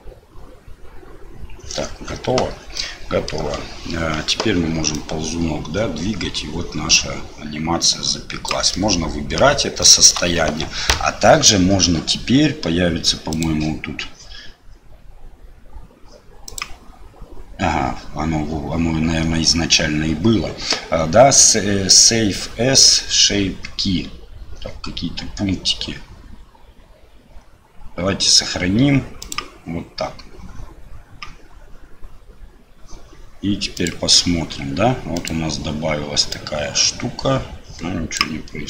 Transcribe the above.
Так, готово. Готово. Теперь мы можем ползунок, да, двигать, и вот наша анимация запеклась. Можно выбирать это состояние, а также можно теперь, появится, по-моему, тут, оно, наверное, изначально и было, да, Save as Shape Key, какие-то пунктики. Давайте сохраним вот так. И теперь посмотрим, да, вот у нас добавилась такая штука, но ничего не происходит.